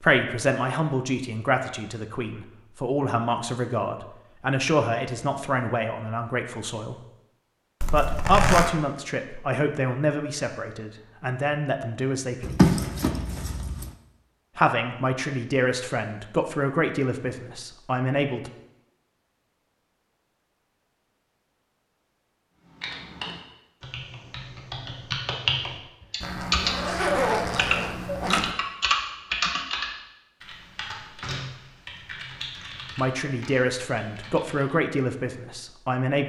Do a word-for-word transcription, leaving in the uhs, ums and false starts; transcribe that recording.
Pray present my humble duty and gratitude to the Queen for all her marks of regard, and assure her it is not thrown away on an ungrateful soil. But after our two-month trip, I hope they will never be separated, and then let them do as they please. Having, my truly dearest friend, got through a great deal of business, I am enabled to My truly dearest friend got through a great deal of business. I am enabled